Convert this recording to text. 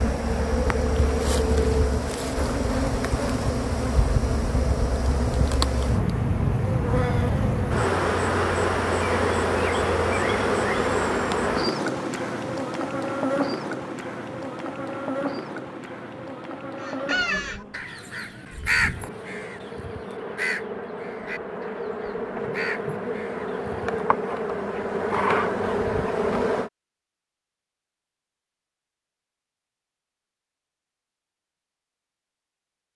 (no speech)